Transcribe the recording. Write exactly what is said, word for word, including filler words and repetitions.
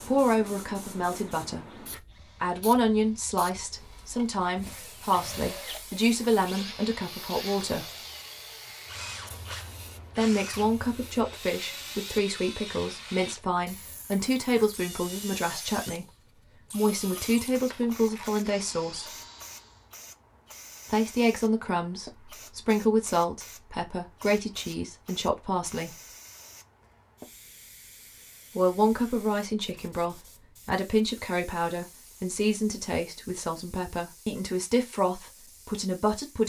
Pour over a cup of melted butter. Add one onion sliced, some thyme, parsley, the juice of a lemon and a cup of hot water. Then mix one cup of chopped fish with three sweet pickles, minced fine, and two tablespoonfuls of Madras chutney. Moisten with two tablespoonfuls of hollandaise sauce. Place the eggs on the crumbs, sprinkle with salt, pepper, grated cheese and chopped parsley. Boil one cup of rice in chicken broth, add a pinch of curry powder and season to taste with salt and pepper. Heat into a stiff froth, put in a buttered pudding